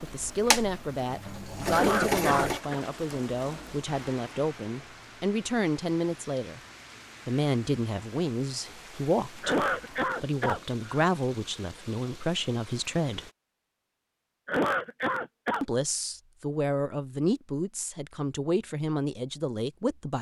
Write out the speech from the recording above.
With the skill of an acrobat, he got into the lodge by an upper window, which had been left open, and returned 10 minutes later. The man didn't have wings, he walked, but he walked on the gravel, which left no impression of his tread. Bliss, the wearer of the neat boots, had come to wait for him on the edge of the lake with the